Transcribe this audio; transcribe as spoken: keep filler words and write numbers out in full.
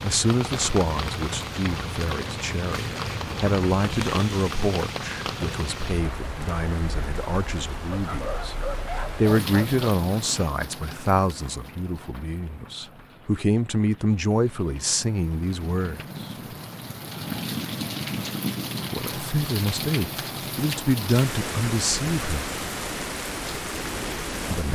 As soon as the swans, which drew the fairy's chariot, had alighted under a porch, which was paved with diamonds and had arches of rubies, they were greeted on all sides by thousands of beautiful beings, who came to meet them joyfully, singing these words. What a fatal mistake! What is to be done to undeceive him?